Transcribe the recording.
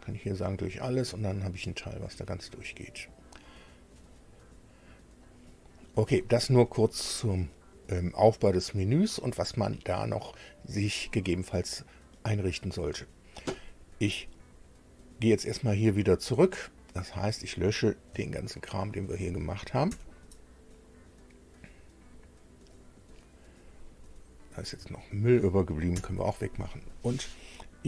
Kann ich hier sagen, durch alles, und dann habe ich ein Teil, was da ganz durchgeht. Okay, das nur kurz zum Aufbau des Menüs und was man da noch sich gegebenenfalls einrichten sollte. Ich gehe jetzt erstmal hier wieder zurück. Das heißt, ich lösche den ganzen Kram, den wir hier gemacht haben. Da ist jetzt noch Müll übergeblieben, können wir auch wegmachen. Und